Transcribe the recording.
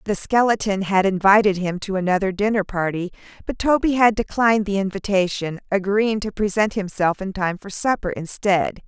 The skeleton had invited him to another dinner party, but Toby had declined the invitation, agreeing to present himself in time for supper instead.